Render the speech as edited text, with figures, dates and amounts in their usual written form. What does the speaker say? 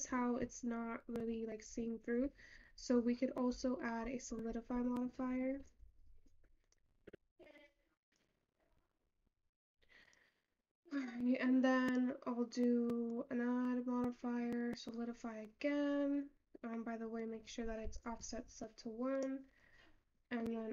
how it's not really like seeing through. So we could also add a solidify modifier. Alright, and then I'll do an add modifier, solidify again. By the way, make sure that it's offset set to 1, and then